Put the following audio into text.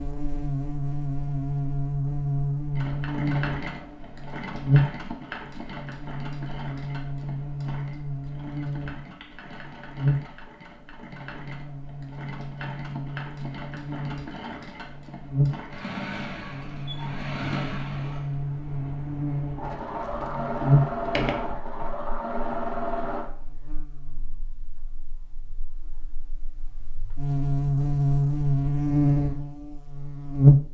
(no speech)